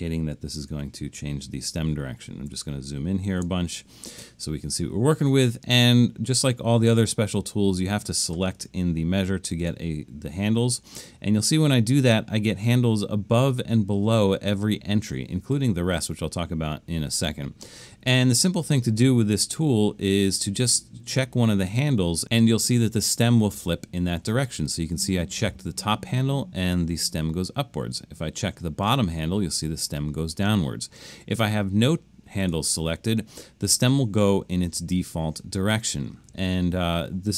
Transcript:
indicating that this is going to change the stem direction. I'm just going to zoom in here a bunch so we can see what we're working with. And just like all the other special tools, you have to select in the measure to get the handles. And you'll see when I do that, I get handles above and below every entry, including the rest, which I'll talk about in a second. And the simple thing to do with this tool is to just check one of the handles, and you'll see that the stem will flip in that direction. So you can see I checked the top handle and the stem goes upwards. If I check the bottom handle, you'll see the stem goes downwards. If I have no handles selected, the stem will go in its default direction. And this